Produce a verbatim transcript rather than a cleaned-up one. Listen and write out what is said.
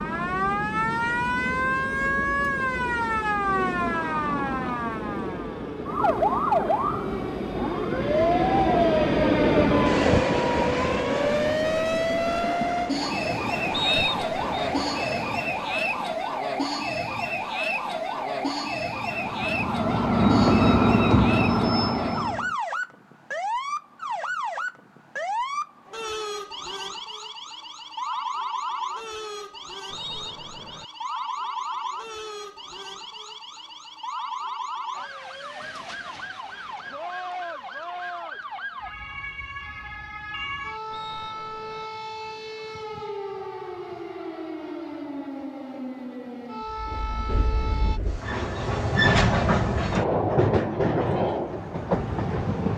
(no speech)